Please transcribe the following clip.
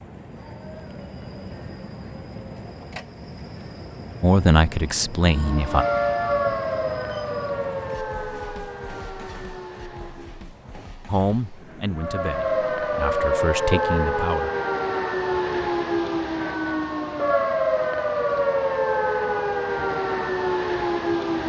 More than I could explain if I... home and went to bed, after first taking the powder.